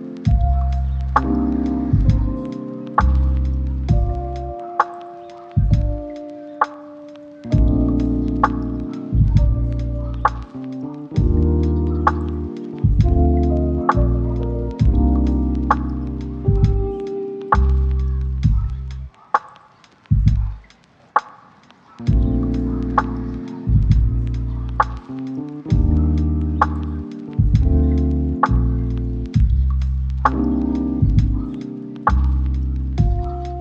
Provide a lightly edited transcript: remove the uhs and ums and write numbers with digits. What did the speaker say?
(no speech)